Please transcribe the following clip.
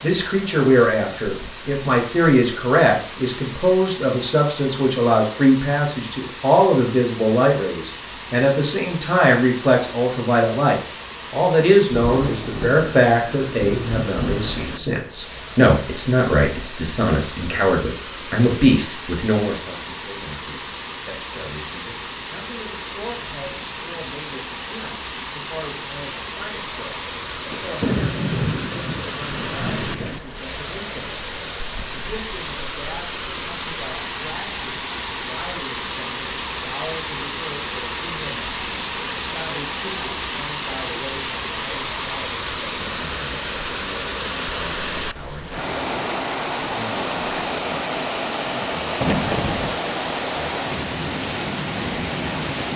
This creature we are after, if my theory is correct, is composed of a substance which allows free passage to all of the visible light rays and at the same time reflects ultraviolet light. All that is known is the bare fact that they have not been seen since. No, it's not right. It's dishonest and cowardly. I'm a beast with no more self-control than a beast. That's nothing in the storm has more major attempt as far as science goes. Over 150 years of running labs have suggested infinite. Existing in a gas accompanied by a gaseous vibrating center bowels of the earth for a few minutes. Sadly, people running by the waves of the Thames Valley Suddenly God paused. Then he went on to repeat what he had just read.